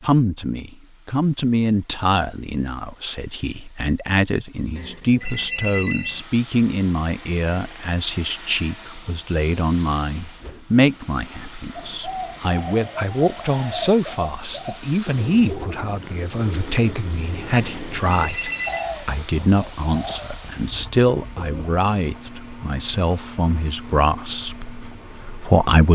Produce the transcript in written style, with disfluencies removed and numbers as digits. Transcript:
"Come to me entirely now," said he, and added in his deepest tone, speaking in my ear as his cheek was laid on mine, "make my happiness. I will." I walked on so fast that even he could hardly have overtaken me had he tried. I did not answer, and still I writhed myself from his grasp, for I was